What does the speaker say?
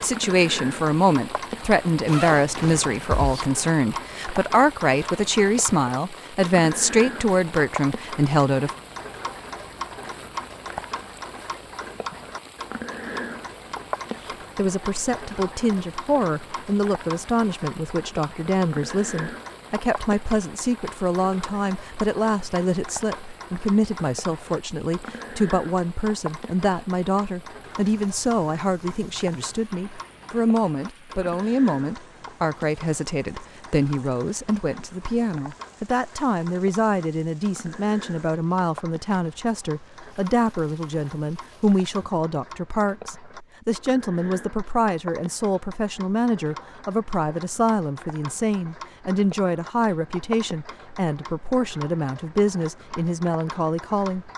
situation for a moment threatened embarrassed misery for all concerned. But Arkwright, with a cheery smile, advanced straight toward Bertram and held out a There was a perceptible tinge of horror in the look of astonishment with which Dr. Danvers listened. I kept my pleasant secret for a long time, but at last I let it slip, and committed myself, fortunately, to but one person, and that my daughter. And even so, I hardly think she understood me. For a moment, but only a moment, Arkwright hesitated. Then he rose and went to the piano. At that time there resided in a decent mansion about a mile from the town of Chester a dapper little gentleman whom we shall call Dr. Parks. This gentleman was the proprietor and sole professional manager of a private asylum for the insane, and enjoyed a high reputation and a proportionate amount of business in his melancholy calling.